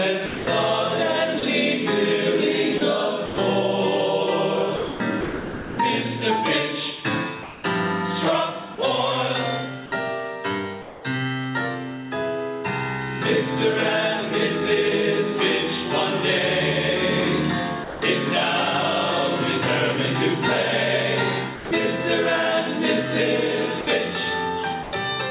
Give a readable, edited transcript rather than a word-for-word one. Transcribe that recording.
(no speech)